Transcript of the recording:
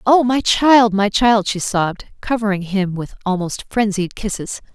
"Oh, my child," she sobbed, covering him with almost frenzied kisses.